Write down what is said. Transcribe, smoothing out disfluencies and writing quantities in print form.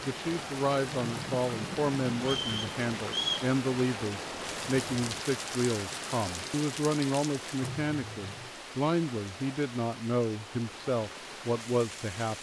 The chief arrived on the stall and 4 men working the handle and the levers, making the 6 wheels come. He was running almost mechanically. Blindly, he did not know himself what was to happen.